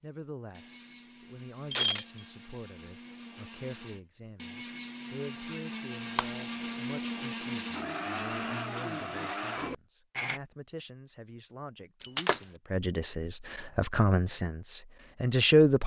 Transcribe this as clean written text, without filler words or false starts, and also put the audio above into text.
Nevertheless, when the arguments in support of it are carefully examined, they appear to involve much confusion and unwarrantable assumptions. The mathematicians have used logic to loosen the prejudices of common sense, and to show the